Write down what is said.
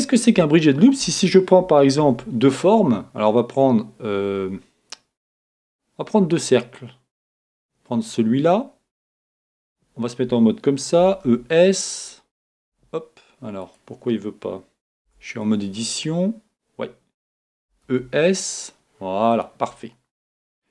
Qu'est-ce que c'est qu'un bridged loop? Si je prends par exemple deux formes, alors on va prendre deux cercles. On va prendre celui-là. On va se mettre en mode comme ça, ES. Hop, alors pourquoi il veut pas? Je suis en mode édition. Ouais. ES. Voilà, parfait.